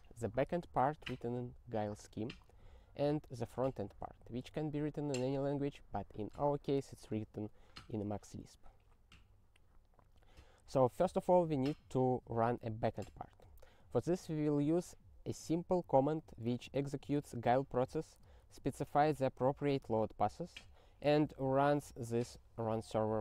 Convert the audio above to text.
the backend part written in Guile scheme, and the frontend part, which can be written in any language, but in our case it's written in Emacs Lisp. So first of all, we need to run a backend part. For this we will use a simple command which executes Guile process, specifies the appropriate load passes, and runs this run server